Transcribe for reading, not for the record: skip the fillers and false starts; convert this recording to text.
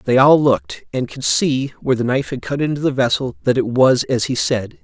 They all looked, and could see, where the knife had cut into the vessel, that it was as he said.